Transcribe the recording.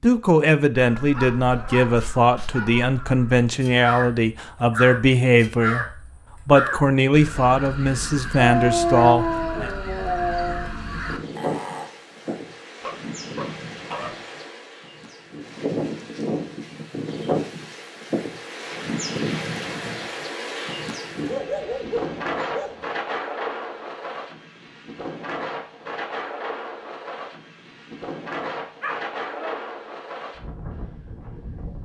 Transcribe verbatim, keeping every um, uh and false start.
Zuko evidently did not give a thought to the unconventionality of their behavior, but Cornelie thought of Missus van der Staal